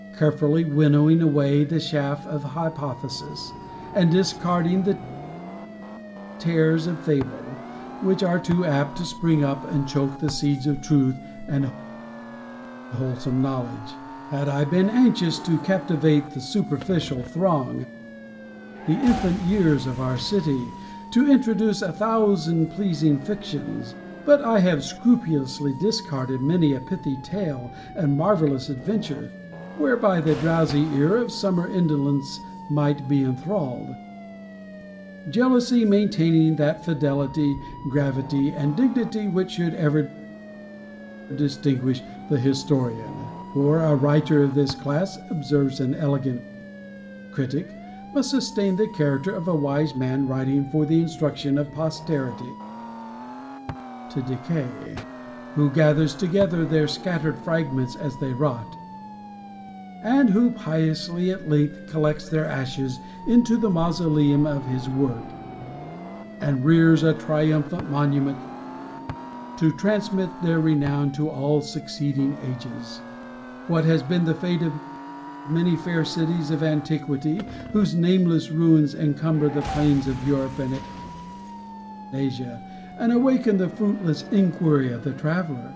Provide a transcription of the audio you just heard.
carefully winnowing away the chaff of hypothesis, and discarding the tares of fable, which are too apt to spring up and choke the seeds of truth and wholesome knowledge. Had I been anxious to captivate the superficial throng, the infant years of our city, to introduce 1,000 pleasing fictions, but I have scrupulously discarded many a pithy tale and marvellous adventure, whereby the drowsy ear of summer indolence might be enthralled. Jealously maintaining that fidelity, gravity, and dignity which should ever distinguish the historian. For a writer of this class, observes an elegant critic, must sustain the character of a wise man writing for the instruction of posterity to decay, who gathers together their scattered fragments as they rot, and who piously at length collects their ashes into the mausoleum of his work, and rears a triumphant monument to transmit their renown to all succeeding ages. What has been the fate of many fair cities of antiquity, whose nameless ruins encumber the plains of Europe and Asia, and awaken the fruitless inquiry of the traveler?